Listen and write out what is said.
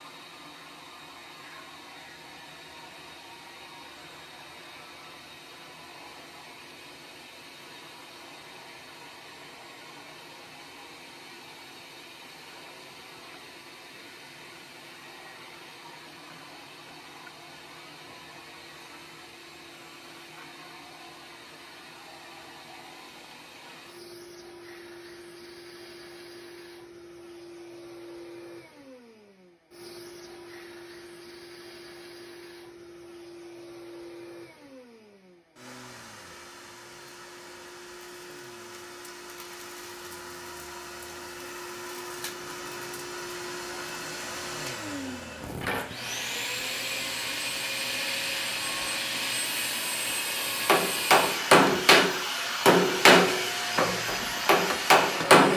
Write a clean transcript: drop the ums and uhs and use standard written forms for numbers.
(no speech)